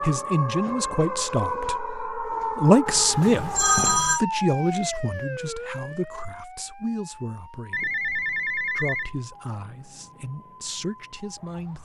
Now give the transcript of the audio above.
His engine was quite stopped. Like Smith, the geologist wondered just how the craft's wheels were operated, dropped his eyes, and searched his mind